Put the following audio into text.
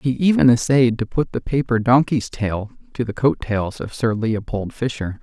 He even essayed to put the paper donkey's tail to the coattails of Sir Leopold Fischer.